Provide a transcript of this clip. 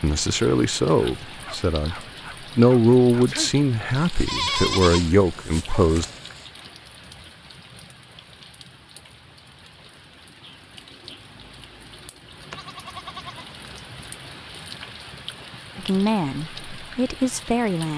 "Necessarily so," said I. "No rule would seem happy if it were a yoke imposed man. It is fairyland.